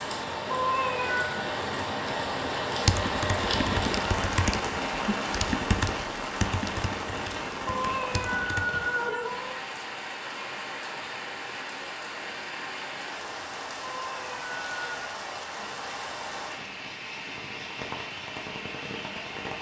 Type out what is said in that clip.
(no speech)